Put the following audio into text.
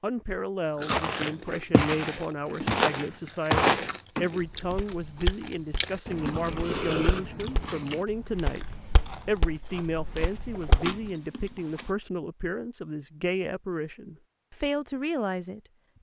unparalleled was the impression made upon our stagnant society. Every tongue was busy in discussing the marvelous young Englishman from morning to night. Every female fancy was busy in depicting the personal appearance of this gay apparition. Failed to realize it.